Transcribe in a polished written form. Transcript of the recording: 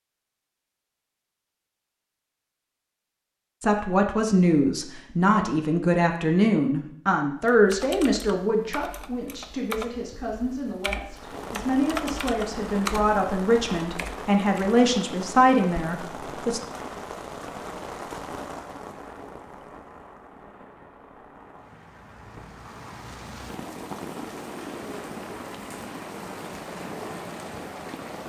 Except what was news, not even good afternoon. On Thursday, Mr. Woodchuck went to visit his cousins in the West. As many of the slaves had been brought up in Richmond and had relations residing there,